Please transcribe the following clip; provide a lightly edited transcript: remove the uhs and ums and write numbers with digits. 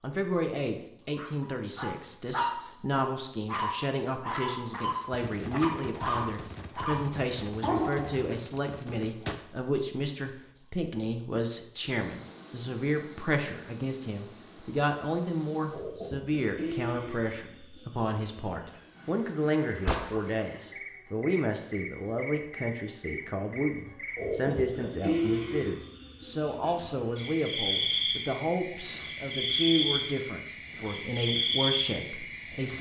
On February 8, 1836, this novel scheme for shutting off petitions against slavery immediately upon their presentation was referred to a select committee, of which Mr. Pinckney was chairman. The severe pressure against him begot only the more severe counter-pressure upon his part. One could linger here 4 days, for we must see the lovely country seat called Wootton, some distance out from the city. So also was Leopold, but the hopes of the two were different, for in a worse shape.